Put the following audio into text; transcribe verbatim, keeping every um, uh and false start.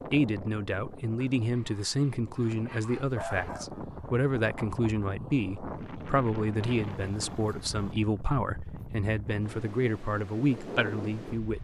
aided, no doubt, in leading him to the same conclusion as the other facts, whatever that conclusion might be, probably that he had been the sport of some evil power, and had been for the greater part of a week utterly bewitched.